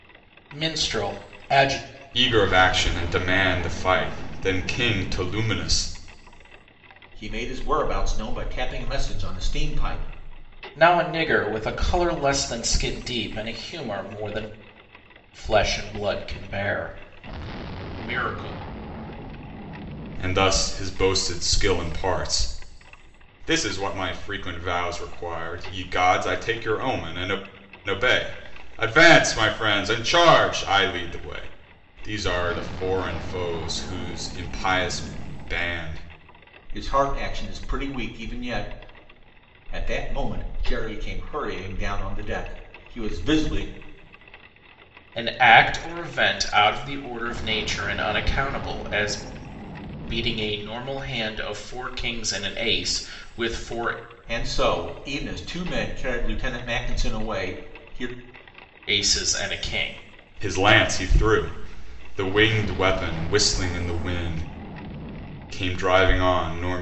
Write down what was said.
Minstrel, eager of action and demand the fight, then king Tolumnius. He made his whereabouts known by tapping a message on a steam pipe. Now a nigger with a color less than skin deep and a humor more than flesh and blood can bear. Miracle. And thus his boasted skill imparts. This is what my frequent vows required. Ye gods, I take your omen and obey. Advance, my friends, and charge! I lead the way. These are the foreign foes whose impious band. His heart action is pretty weak even yet. At that moment, Jerry came hurrying down on the deck. He was visibly an act or event out of the order of nature and unaccountable, as beating a normal hand of 4 kings and an ace with 4. And so, even as 2 men carried Lieutenant Mackinson away, here aces and a king. His lance he threw, the winged weapon whistling in the wind, came driving on, nor